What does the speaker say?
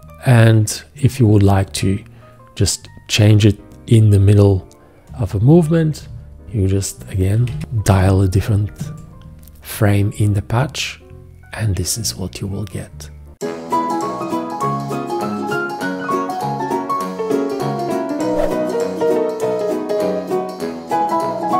And if you would like to just change it in the middle of a movement, you just again dial a different frame in the patch, and this is what you will get.